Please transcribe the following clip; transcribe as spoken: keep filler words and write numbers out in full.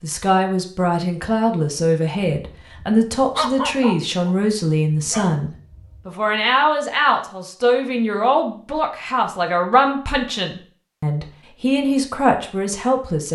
The sky was bright and cloudless overhead, and the tops of the trees shone rosily in the sun. "Before an hour's out, I'll stove in your old block house like a rum puncheon." And he and his crutch were as helpless